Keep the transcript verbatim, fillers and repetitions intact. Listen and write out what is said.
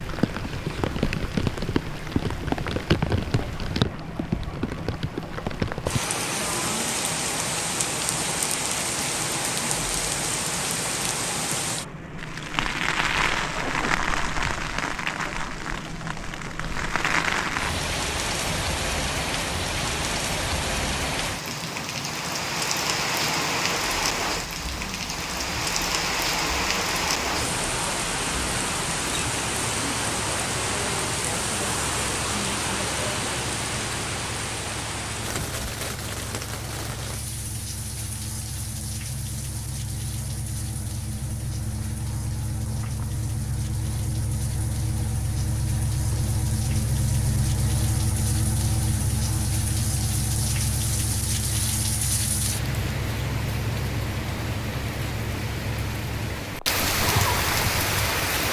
(no speech)